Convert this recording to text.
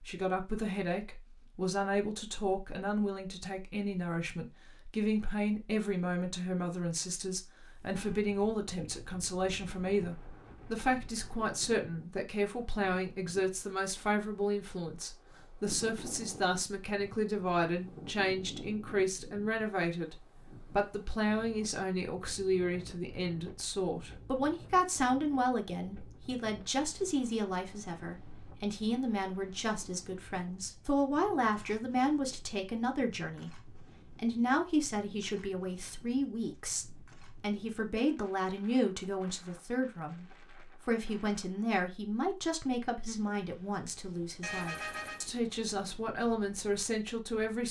She got up with a headache, was unable to talk and unwilling to take any nourishment, giving pain every moment to her mother and sisters, and forbidding all attempts at consolation from either. The fact is quite certain that careful ploughing exerts the most favourable influence. The surface is thus mechanically divided, changed, increased and renovated, but the ploughing is only auxiliary to the end sought. But when he got sound and well again, he led just as easy a life as ever, and he and the man were just as good friends. So a while after, the man was to take another journey, and now he said he should be away 3 weeks, and he forbade the lad anew to go into the third room, for if he went in there, he might just make up his mind at once to lose his life. This teaches us what elements are essential to every